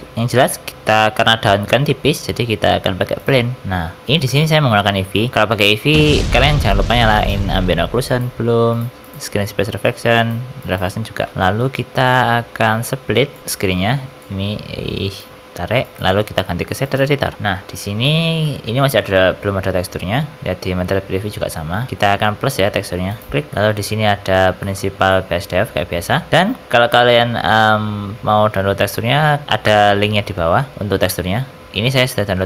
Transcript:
Yang jelas kita karena daun kan tipis, jadi kita akan pakai plain. Nah, ini di sini saya menggunakan EV. Kalau pakai EV, kalian jangan lupa nyalain ambient occlusion, bloom, screen space reflection, reflection juga. Lalu kita akan split screennya. Ini tarik, lalu kita ganti ke shader editor. Nah, di sini ini masih belum ada teksturnya. Lihat di material preview juga sama. Kita akan plus ya teksturnya. Klik. Lalu di sini ada principal BSDF kayak biasa. Dan kalau kalian mau download teksturnya, ada linknya di bawah untuk teksturnya. Ini saya sudah download